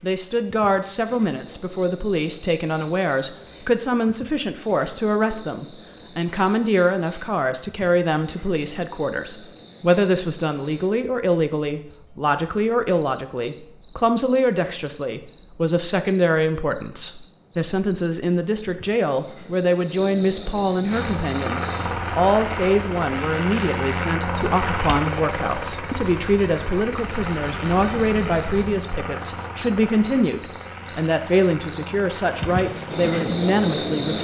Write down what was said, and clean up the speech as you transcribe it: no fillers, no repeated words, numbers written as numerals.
They stood guard several minutes before the police, taken unawares, could summon sufficient force to arrest them and commandeer enough cars to carry them to police headquarters. Whether this was done legally or illegally, logically or illogically, clumsily or dexterously, was of secondary importance. Their sentences in the district jail, where they would join Miss Paul and her companions, all save one were immediately sent to Occoquan workhouse. To be treated as political prisoners inaugurated by previous pickets should be continued, and that failing to secure such rights, they were unanimously refused.